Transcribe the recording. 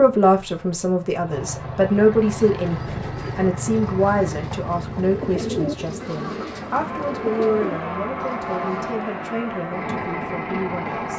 of laughter from some of the others, but nobody said anything, and it seemed wiser to ask no questions just then. Afterwards, when we were alone, one of them told me Ted had trained her not to brood from anyone else,